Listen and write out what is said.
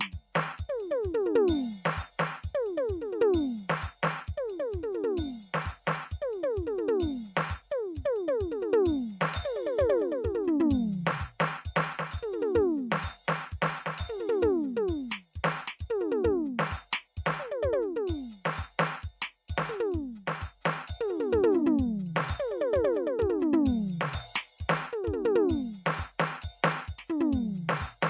(no speech)